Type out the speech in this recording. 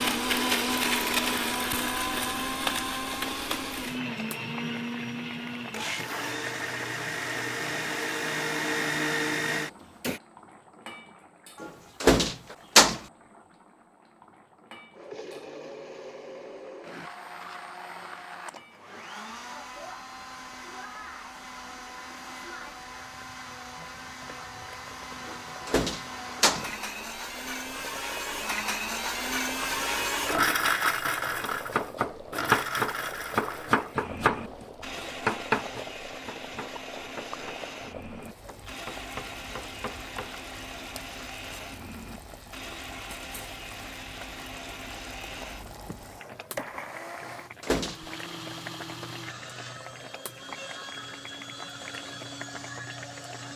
(no speech)